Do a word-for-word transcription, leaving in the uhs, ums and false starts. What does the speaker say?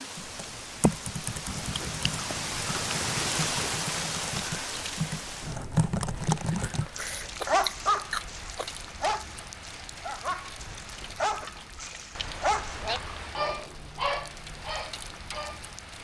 (no speech)